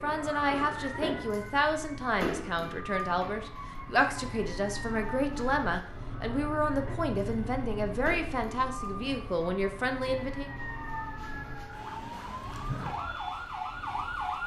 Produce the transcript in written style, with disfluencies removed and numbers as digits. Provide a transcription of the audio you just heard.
Franz and I have to thank you 1,000 times, Count, returned Albert. You extricated us from a great dilemma, and we were on the point of inventing a very fantastic vehicle when your friendly invitation...